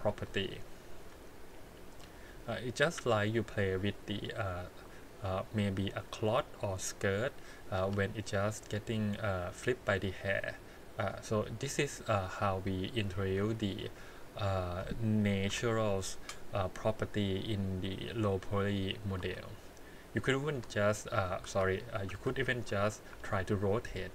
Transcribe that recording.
property. It's just like you play with the maybe a cloth or skirt when it's just getting flipped by the hair. So this is how we introduce the natural property in the low poly model. You could even just try to rotate